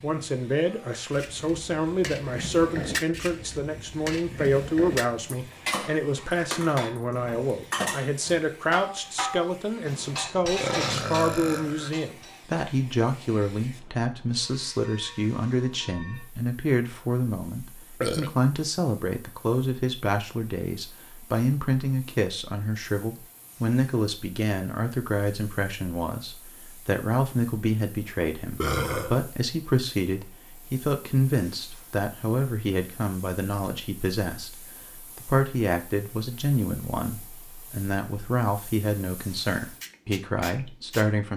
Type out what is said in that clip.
Once in bed, I slept so soundly that my servant's entrance the next morning failed to arouse me, and it was past 9 when I awoke. I had sent a crouched skeleton and some skulls to Scarborough Museum. That he jocularly tapped Mrs. Sliderskew under the chin, and appeared, for the moment, inclined to celebrate the close of his bachelor days by imprinting a kiss on her shriveled. When Nicholas began, Arthur Gride's impression was that Ralph Nickleby had betrayed him, but as he proceeded, he felt convinced that, however he had come by the knowledge he possessed, the part he acted was a genuine one, and that with Ralph he had no concern. He cried, starting from